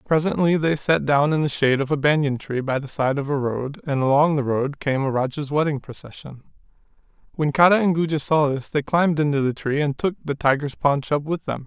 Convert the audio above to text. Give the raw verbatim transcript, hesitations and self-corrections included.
Presently they sat down in the shade of a banyan tree by the side of a road, and along the road came a Raja's wedding procession. When Kara and Guja saw this, they climbed into the tree and took the tiger's paunch up with them.